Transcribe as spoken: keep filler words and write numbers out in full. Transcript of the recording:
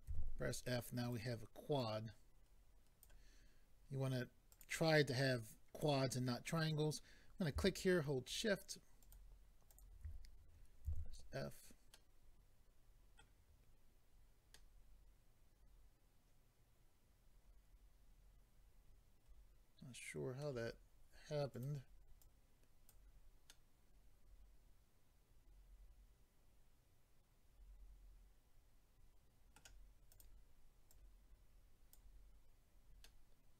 Press F. Now we have a quad. You want to try to have quads and not triangles. I'm going to click here, hold Shift, press F. Not sure how that happened.